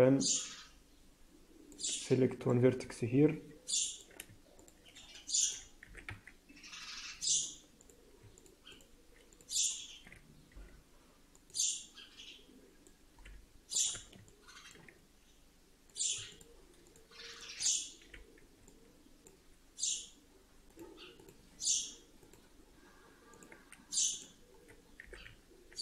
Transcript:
Then select one vertex here.